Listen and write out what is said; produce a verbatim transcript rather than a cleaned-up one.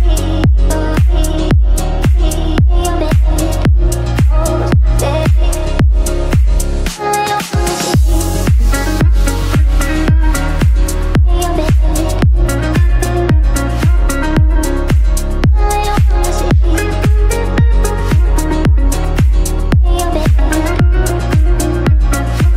(no speech)